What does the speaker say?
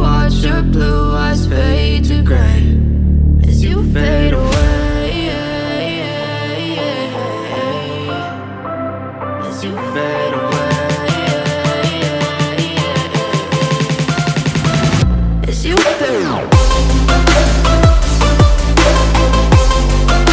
Watch your blue eyes fade to gray as you fade away, as you fade away, as you fade away.